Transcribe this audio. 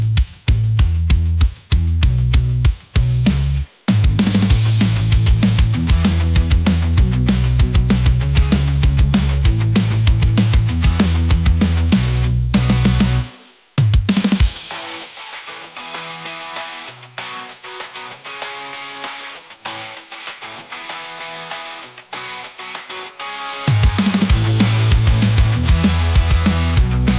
(no speech)